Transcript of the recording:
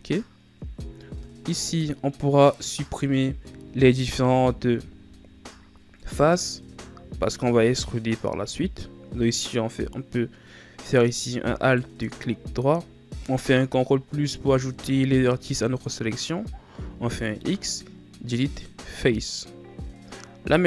Ok. Ici, on pourra supprimer les différentes faces parce qu'on va extruder par la suite. Donc ici, on peut faire ici un Alt, clic droit. On fait un CTRL plus pour ajouter les vertices à notre sélection. On fait un X, delete face.